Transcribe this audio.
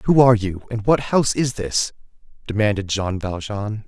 "Who are you, and what house is this?" demanded Jean Valjean.